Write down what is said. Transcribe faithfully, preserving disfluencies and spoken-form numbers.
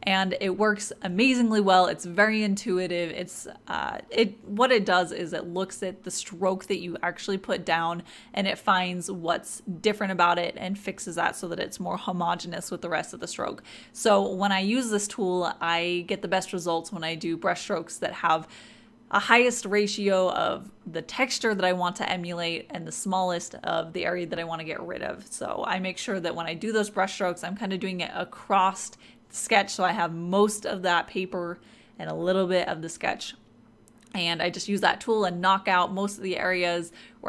and it works amazingly well. It's very intuitive. It's uh, it what it does is it looks at the stroke that you actually put down, and it finds what's different about it and fixes that so that it's more homogeneous with the rest of the stroke. So when I use this tool, I get the best results when I do brush strokes that have a highest ratio of the texture that I want to emulate and the smallest of the area that I want to get rid of. So I make sure that when I do those brush strokes, I'm kind of doing it across sketch, so I have most of that paper and a little bit of the sketch, and I just use that tool and knock out most of the areas where